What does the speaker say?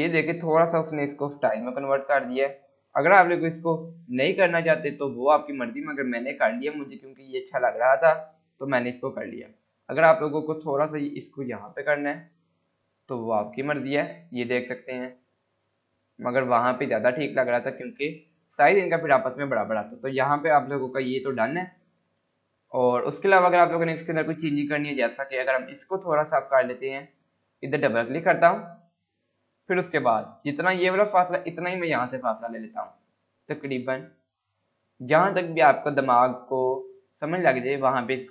ये देखिए थोड़ा सा उसने इसको स्टाइल में कन्वर्ट कर दिया है। अगर आप लोग इसको नहीं करना चाहते तो वो आपकी मर्जी, मगर मैंने कर लिया, मुझे क्योंकि ये अच्छा लग रहा था तो मैंने इसको कर लिया। अगर आप लोगों को थोड़ा सा इसको यहाँ पे करना है तो वो आपकी मर्जी है, ये देख सकते हैं, मगर वहाँ पे ज़्यादा ठीक लग रहा था क्योंकि साइज इनका फिर आपस में बराबर आता। तो यहाँ पे आप लोगों का ये तो डन है। और उसके अलावा अगर आप लोगों ने इसके अंदर कोई चेंजिंग करनी है, जैसा कि अगर हम इसको थोड़ा सा आप कर लेते हैं, इधर डबल क्लिक करता हूँ, फिर उसके बाद जितना ये वाला फासला इतना ही मैं यहाँ से फासला ले लेता हूँ, तकरीबन जहाँ तक भी आपका दिमाग को समझ लग जाए वहाँ पे